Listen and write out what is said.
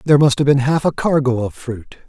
There must have been half a cargo of fruit.